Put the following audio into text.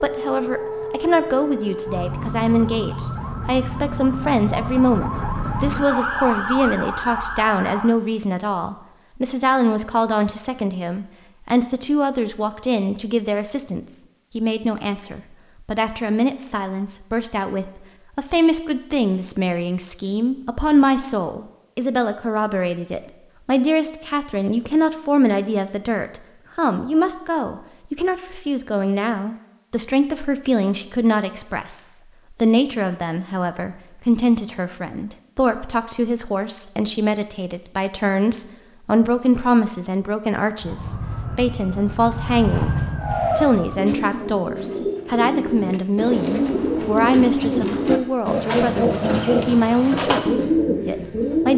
But, however, I cannot go with you today because I am engaged. I expect some friends every moment." This was, of course, vehemently talked down as no reason at all. Mrs. Allen was called on to second him, and the two others walked in to give their assistance. He made no answer, but after a minute's silence burst out with, "A famous good thing, this marrying scheme, upon my soul!" Isabella corroborated it. "My dearest Catherine, you cannot form an idea of the dirt. Come, you must go. You cannot refuse going now." The strength of her feelings she could not express. The nature of them, however, contented her friend. Thorpe talked to his horse, and she meditated, by turns, on broken promises and broken arches, batons and false hangings, tilneys and trap-doors. Had I the command of millions, were I mistress of the whole world, your brother would be my only choice. My